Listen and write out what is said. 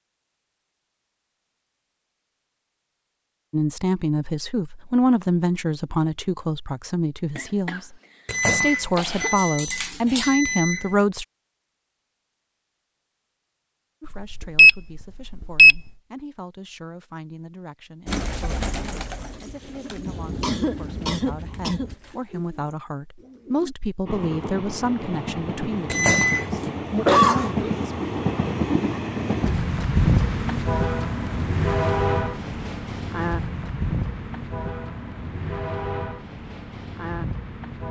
and stamping of his hoof when one of them ventures upon a too close proximity to his heels. The State's horse had followed, and behind him the roadster. 2 fresh trails would be sufficient for him, and he felt as sure of finding the direction in his as if he had ridden along with a horseman without a head, or him without a heart. Most people believed there was some connection between the two mysteries.